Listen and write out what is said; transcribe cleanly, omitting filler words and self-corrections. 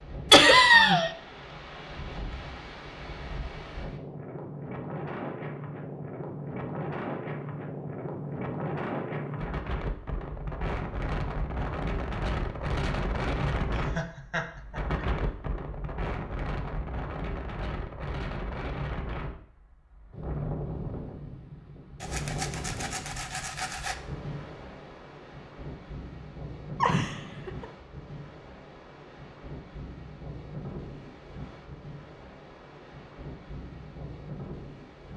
(no speech)